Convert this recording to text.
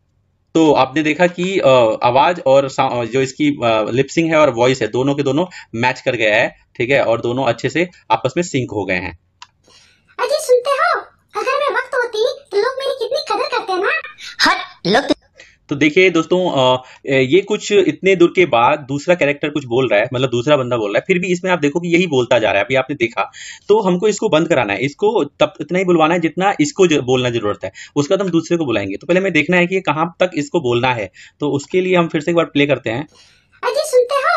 तो आपने देखा कि आवाज और जो इसकी लिपसिंग है और वॉइस है, दोनों के दोनों मैच कर गया है, ठीक है, और दोनों अच्छे से आपस में सिंक हो गए हैं। अजी सुनते हो, अगर मैं वक्त होती तो लोग मेरी कितनी कदर करते हैं ना। हट लोग। तो देखिए दोस्तों, ये कुछ इतने दूर के बाद दूसरा कैरेक्टर कुछ बोल रहा है, मतलब दूसरा बंदा बोल रहा है, फिर भी इसमें आप देखो कि यही बोलता जा रहा है। अभी आपने देखा, तो हमको इसको बंद कराना है, इसको तब इतना ही बुलवाना है जितना इसको बोलना जरूरत है, उसका तो हम दूसरे को बुलाएंगे। तो पहले हमें देखना है कि कहाँ तक इसको बोलना है, तो उसके लिए हम फिर से एक बार प्ले करते हैं। अजी सुनते हो,